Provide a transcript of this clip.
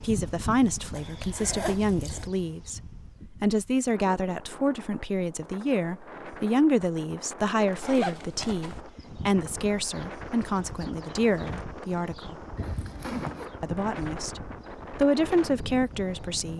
Peas of the finest flavor consist of the youngest leaves, and as these are gathered at 4 different periods of the year, the younger the leaves, the higher flavored the tea, and the scarcer, and consequently the dearer, the article by the botanist. Though a difference of character is perceived,